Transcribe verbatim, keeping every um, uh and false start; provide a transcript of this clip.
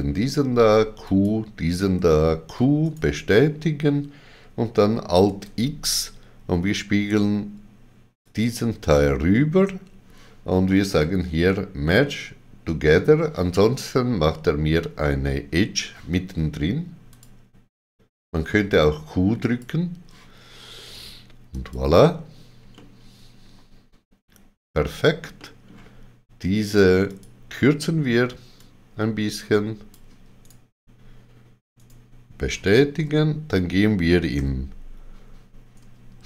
dieser Q, dieser Q bestätigen und dann Alt X und wir spiegeln diesen Teil rüber und wir sagen hier Match Together, ansonsten macht er mir eine Edge mittendrin. Man könnte auch Q drücken und voilà. Perfekt. Diese kürzen wir ein bisschen. Bestätigen, dann gehen wir im